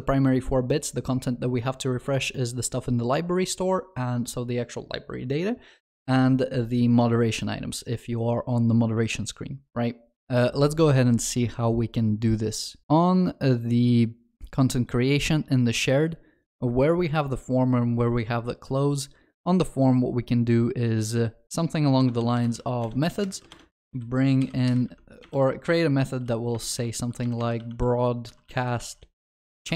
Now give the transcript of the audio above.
primary 4 bits, the content that we have to refresh is the stuff in the library store, and so the actual library data, and the moderation items if you are on the moderation screen, right? Let's go ahead and see how we can do this. On the content creation in the shared, where we have the form and where we have the close, on the form what we can do is something along the lines of methods, bring in or create a method that will say something like broadcast